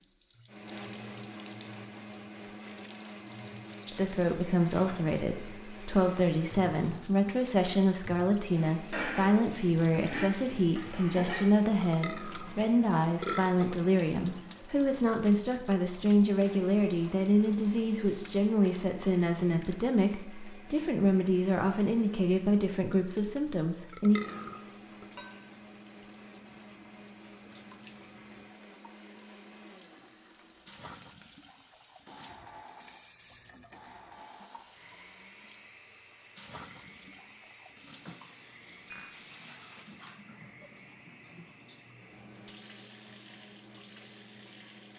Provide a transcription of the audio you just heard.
The throat becomes ulcerated. 1237. Retrocession of scarlatina, violent fever, excessive heat, congestion of the head, reddened eyes, violent delirium. Who has not been struck by the strange irregularity that in a disease which generally sets in as an epidemic, different remedies are often indicated by different groups of symptoms?